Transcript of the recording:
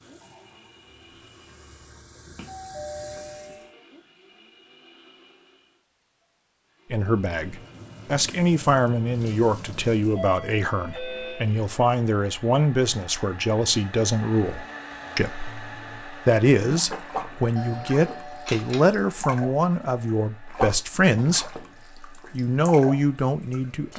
In her bag. Ask any fireman in New York to tell you about Ahern, and you'll find there is one business where jealousy doesn't rule. Chip. That is, when you get a letter from one of your best friends, you know you don't need to